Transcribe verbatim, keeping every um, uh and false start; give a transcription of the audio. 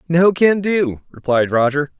"No can do," replied Roger.